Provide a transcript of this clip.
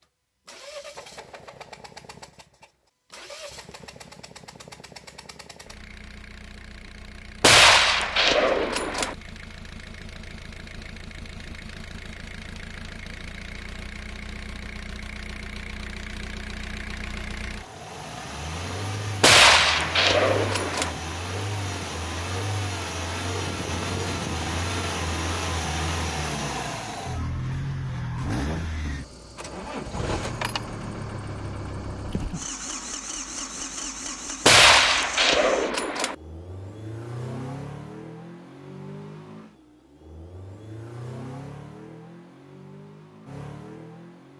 (no speech)